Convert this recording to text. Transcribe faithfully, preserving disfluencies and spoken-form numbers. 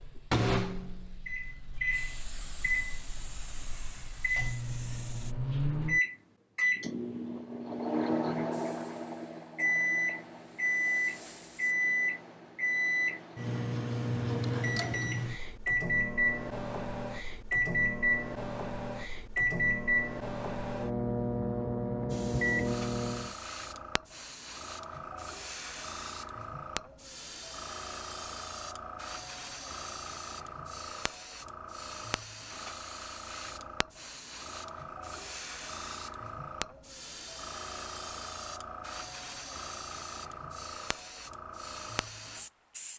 (no speech)